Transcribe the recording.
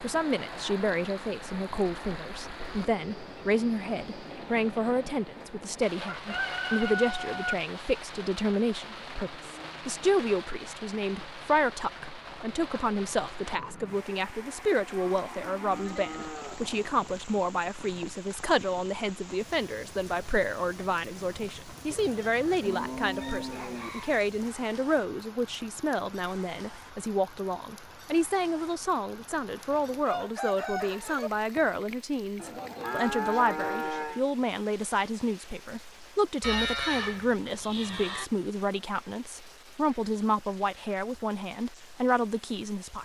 For some minutes she buried her face in her cold fingers, and then, raising her head, rang for her attendants with a steady hand, and with a gesture betraying a fixed determination of purpose. This jovial priest was named Friar Tuck, and took upon himself the task of looking after the spiritual welfare of Robin's band, which he accomplished more by a free use of his cudgel on the heads of the offenders than by prayer or divine exhortation. He seemed a very ladylike kind of person, and carried in his hand a rose of which she smelled now and then as he walked along, and he sang a little song that sounded for all the world as though it were being sung by a girl in her teens. Entered the library, the old man laid aside his newspaper, looked at him with a kindly grimness on his big, smooth, ruddy countenance, rumpled his mop of white hair with one hand, and rattled the keys in his pocket.